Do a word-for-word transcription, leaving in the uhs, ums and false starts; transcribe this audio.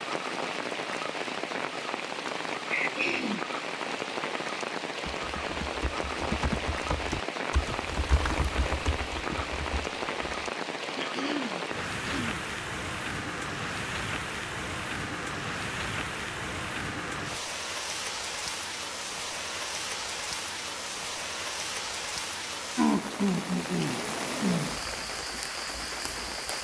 Mm-hmm.